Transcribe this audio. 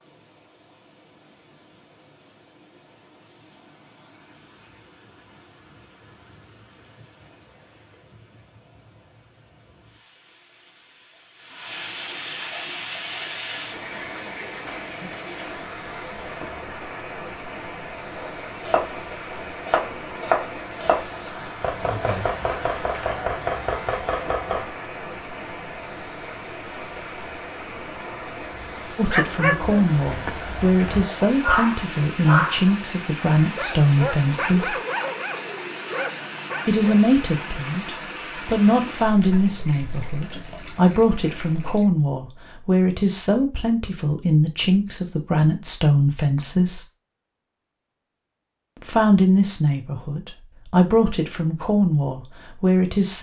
Okay. Watered from Cornwall, where it is so plentiful in the chinks of the granite stone fences. It is a native plant, but not found in this neighbourhood. I brought it from Cornwall, where it is so plentiful in the chinks of the granite stone fences. Found in this neighbourhood. I brought it from Cornwall, where it is